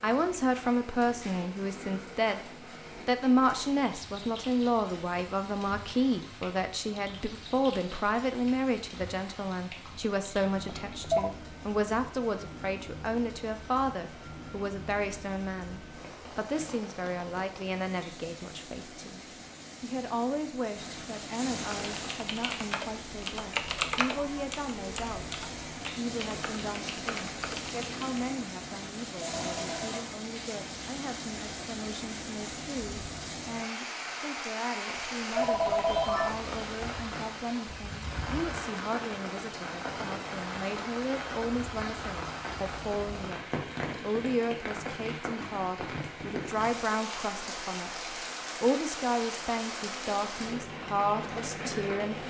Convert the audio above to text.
I once heard from a person who is since dead that the Marchioness was not in law the wife of the Marquis, for that she had before been privately married to the gentleman she was so much attached to, and was afterwards afraid to own it to her father, who was a very stern man. But this seems very unlikely, and I never gave much faith to it. He had always wished that Anna's eyes had not been quite so black. Evil he had done, no doubt. Evil has been done to him. Yet how many have done evil while receiving only good? I have some explanations to make too, and since we're at it, we might as well get them all over and have done with them. You would see hardly any visitors at the castle, made her live almost by herself, or fall in love. All the earth was caked and hard, with a dry brown crust upon it. All the sky was banked with darkness, hard, austere, and